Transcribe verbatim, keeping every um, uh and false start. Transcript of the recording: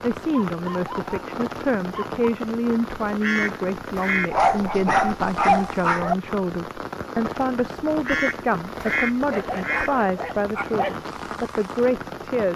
They seemed on the most affectionate terms, occasionally entwining their great long necks and gently biting each other on the shoulders, and found a small bit of gum a commodity prized by the children, but the great tears